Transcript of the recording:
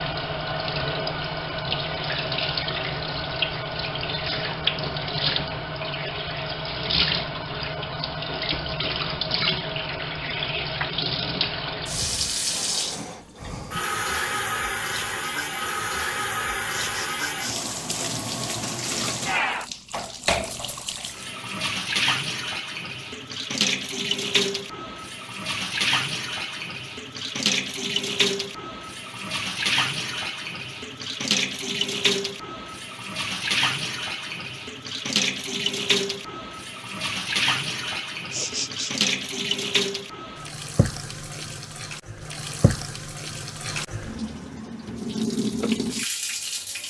(no speech)